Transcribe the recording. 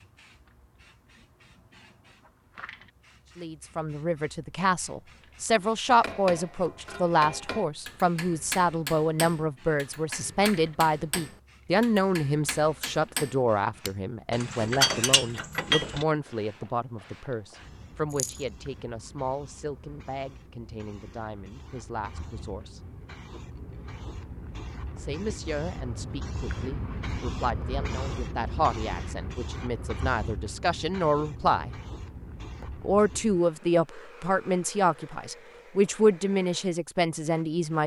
Leads from the river to the castle. Several shop boys approached the last horse, from whose saddlebow a number of birds were suspended by the beak. The unknown himself shut the door after him, and when left alone, looked mournfully at the bottom of the purse, from which he had taken a small silken bag containing the diamond, his last resource. "Say, monsieur, and speak quickly," replied the unknown with that haughty accent which admits of neither discussion nor reply. "Or 2 of the apartments he occupies, which would diminish his expenses and ease my